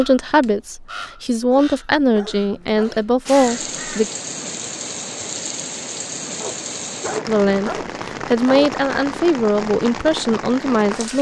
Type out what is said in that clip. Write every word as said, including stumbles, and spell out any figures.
important habits, his want of energy, and above all, the land had made an unfavorable impression on the minds of